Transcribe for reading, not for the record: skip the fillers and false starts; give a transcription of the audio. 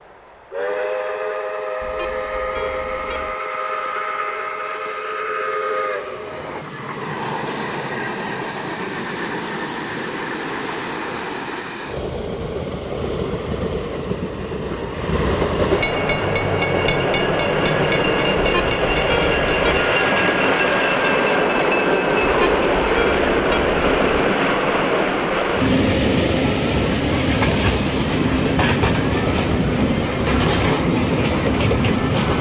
(no speech)